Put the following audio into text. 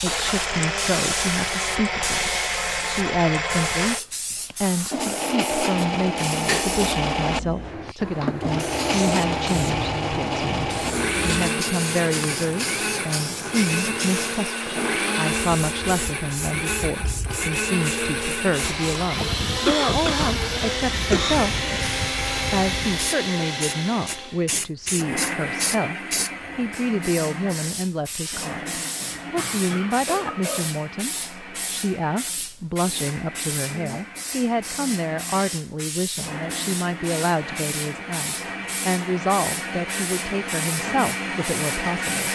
It shook me so to have to speak of it, she added simply, and to keep from making an exhibition of myself, took it out again. You have changed towards me. You have become very reserved and seemed mistrustful. I saw much less of him than before. He seemed to prefer to be alone. They are all out, except herself. As he certainly did not wish to see herself, he greeted the old woman and left his card. "What do you mean by that, Mr. Morton?" she asked, blushing up to her hair. He had come there ardently wishing that she might be allowed to go to his aunt, and resolved that he would take her himself if it were possible.